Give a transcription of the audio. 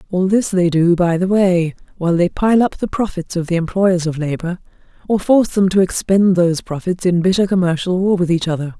All this they do, by the way, while they pile up the profits of the employers of labor, or force them to expend those profits in bitter commercial war with each other.